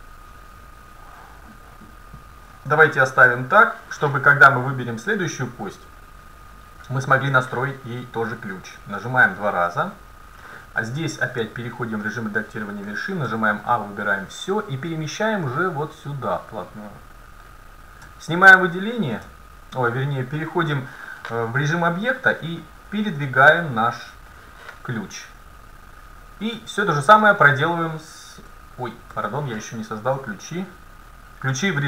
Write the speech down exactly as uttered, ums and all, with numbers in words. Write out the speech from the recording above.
Давайте оставим так, чтобы когда мы выберем следующую кость, мы смогли настроить ей тоже ключ. Нажимаем два раза. А здесь опять переходим в режим редактирования вершин, нажимаем А, выбираем все и перемещаем уже вот сюда вплотную. Снимаем выделение, ой, вернее, переходим в режим объекта и передвигаем наш ключ. И все то же самое проделываем с... Ой, пардон, я еще не создал ключи. Ключи в